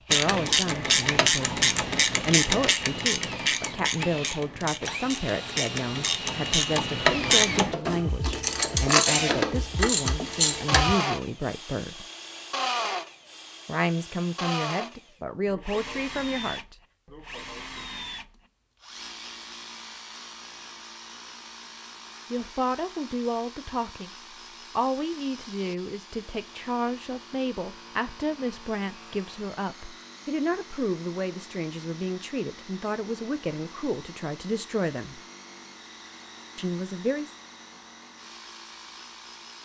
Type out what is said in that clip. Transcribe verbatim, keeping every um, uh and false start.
They were always down to communication, and in poetry too. But Cap'n Bill told Trot that some parrots he had known had possessed a pretty fair gift of language, and he added that this blue one seemed an unusually bright bird. Rhymes come from your head, but real poetry from your heart. Your father will do all the talking. All we need to do is to take charge of Mabel after Miss Brant gives her up. He did not approve the way the strangers were being treated, and thought it was wicked and cruel to try to destroy them. It was a very